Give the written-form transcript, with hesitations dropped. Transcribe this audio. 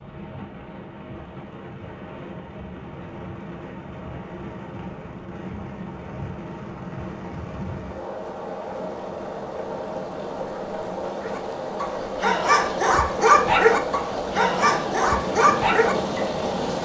(no speech)